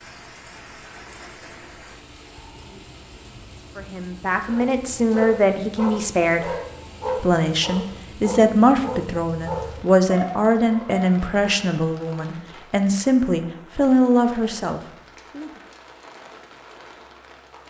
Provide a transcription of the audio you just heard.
For him back a minute sooner than he can be spared. Explanation is that Marfa Petrovna was an ardent and impressionable woman and simply fell in love herself.